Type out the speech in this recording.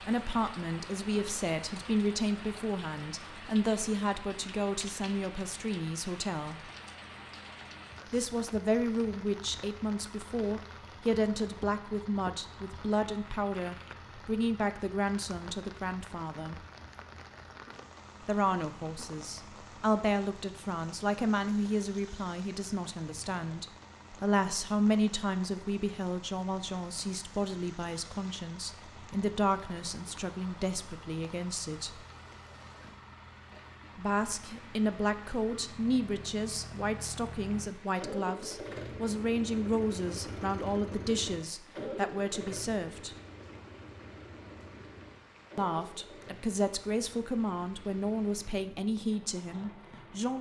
An apartment, as we have said, had been retained beforehand, and thus he had but to go to Samuel Pastrini's hotel. This was the very room which, 8 months before, he had entered black with mud, with blood and powder, bringing back the grandson to the grandfather. There are no horses. Albert looked at Franz like a man who hears a reply he does not understand. Alas, how many times have we beheld Jean Valjean seized bodily by his conscience, in the darkness and struggling desperately against it. Basque, in a black coat, knee breeches, white stockings and white gloves, was arranging roses round all of the dishes that were to be served. Laughed at Cosette's graceful command when no one was paying any heed to him. Jean